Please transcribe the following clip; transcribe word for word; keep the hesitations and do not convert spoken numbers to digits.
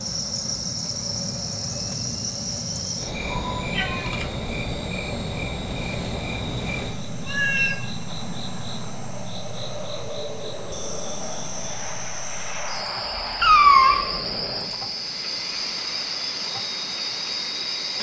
(no speech)